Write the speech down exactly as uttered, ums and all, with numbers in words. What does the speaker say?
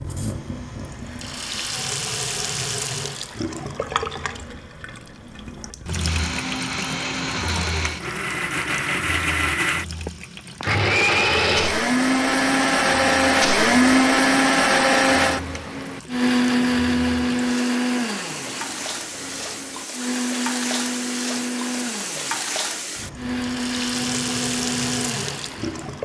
(no speech)